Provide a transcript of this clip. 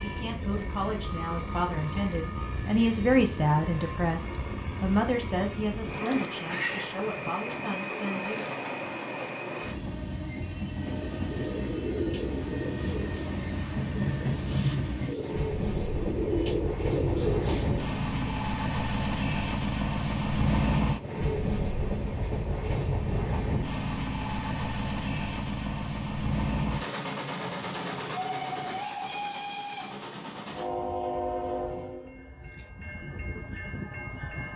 He can't go to college now as father intended, and he is very sad and depressed. But mother says he has a splendid chance to show what father-son can do.